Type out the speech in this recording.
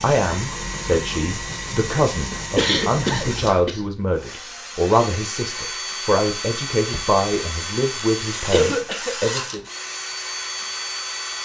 "I am," said she, "the cousin of the unhappy child who was murdered, or rather his sister, for I was educated by and have lived with his parents ever since."